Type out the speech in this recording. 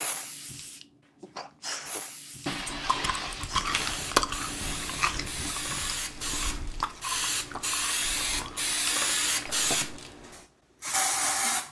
(no speech)